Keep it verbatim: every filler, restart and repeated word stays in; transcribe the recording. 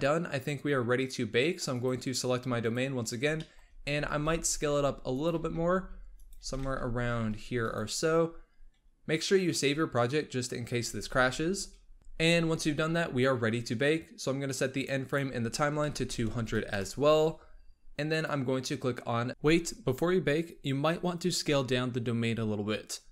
done. I think we are ready to bake. So I'm going to select my domain once again, and I might scale it up a little bit more, somewhere around here or so. Make sure you save your project just in case this crashes. And once you've done that, we are ready to bake. So I'm going to set the end frame in the timeline to two hundred as well. And then I'm going to click on wait. Before you bake, you might want to scale down the domain a little bit.